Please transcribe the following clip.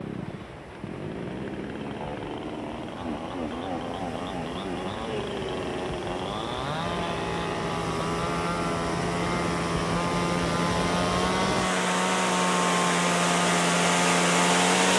(no speech)